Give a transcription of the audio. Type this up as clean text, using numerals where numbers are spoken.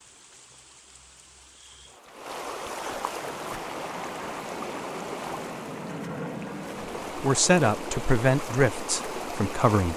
were set up to prevent drifts from covering